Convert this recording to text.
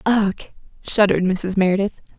"Ugh," shuddered Mrs. Meredith.